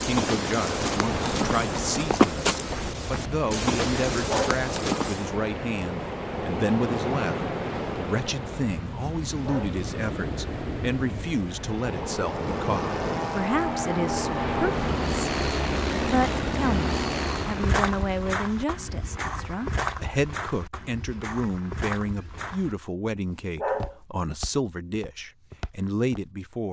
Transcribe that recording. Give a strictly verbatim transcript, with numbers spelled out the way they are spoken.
King Gojjar once tried to seize this, but though he endeavored to grasp it with his right hand and then with his left, the wretched thing always eluded his efforts and refused to let itself be caught. Perhaps it is superfluous. But tell me, have you done away with injustice, Astra? The head cook entered the room bearing a beautiful wedding cake on a silver dish and laid it before